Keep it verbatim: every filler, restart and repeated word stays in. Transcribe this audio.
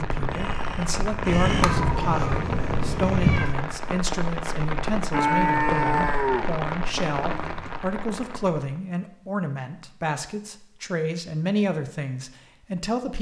computer and select the articles of pottery, stone implements, instruments, and utensils made of bone, horn, shell, articles of clothing and ornament, baskets, trays, and many other things, and tell the people